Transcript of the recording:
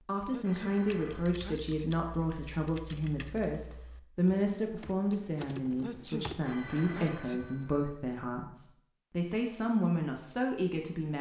After some kindly reproach that she had not brought her troubles to him at first, the minister performed a ceremony which found deep echoes in both their hearts. They say some women are so eager to be married